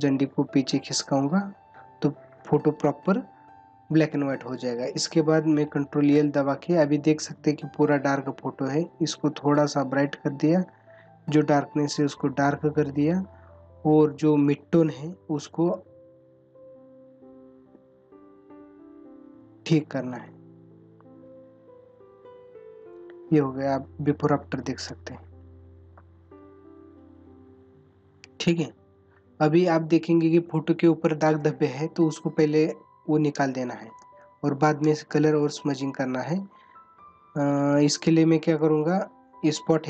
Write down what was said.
झंडे को पीछे खिसकाऊंगा तो photo proper black and white हो जाएगा। इसके बाद मैं Ctrl+L दबा के अभी देख सकते हैं कि पूरा डार्क फोटो है। इसको थोड़ा सा ब्राइट कर दिया, जो डार्कनेस है उसको डार्क कर दिया और जो मिड टोन है उसको ठीक करना है। ये हो गया, आप बिफोर आफ्टर देख सकते हैं। ठीक है, अभी आप देखेंगे कि फोटो के ऊपर दाग धब्बे है तो उसको पहले वो निकाल देना है और बाद में कलर और स्मजिंग करना है। इसके लिए मैं क्या करूँगा, स्पॉट